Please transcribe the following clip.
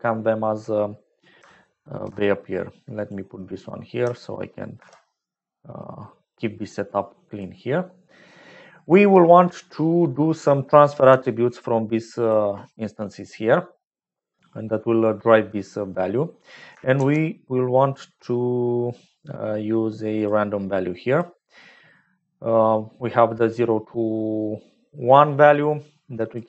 count them as they appear. Let me put this one here so I can keep this setup clean here. We will want to do some transfer attributes from these instances here, and that will drive this value. And we will want to use a random value here. We have the 0 to 1 value that we